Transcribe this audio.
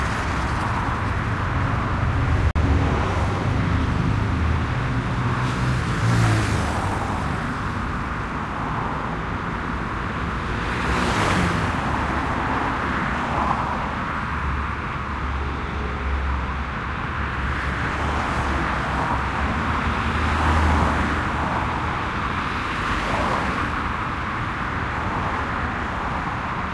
(no speech)